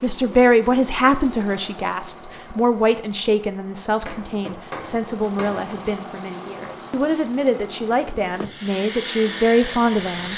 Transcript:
"Mr. Barry, what has happened to her?" she gasped, more white and shaken than the self-contained, sensible Marilla had been for many years. She would have admitted that she liked Anne, nay, that she was very fond of Anne.